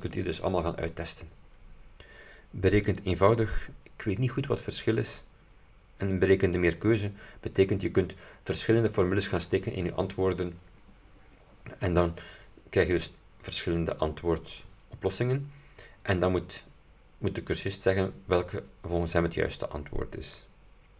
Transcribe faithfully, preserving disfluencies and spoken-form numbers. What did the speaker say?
kunt u dus allemaal gaan uittesten. Berekent eenvoudig, ik weet niet goed wat het verschil is. En berekende meerkeuze betekent je kunt verschillende formules gaan steken in je antwoorden. En dan krijg je dus verschillende antwoordoplossingen. En dan moet, moet de cursist zeggen welke volgens hem het juiste antwoord is.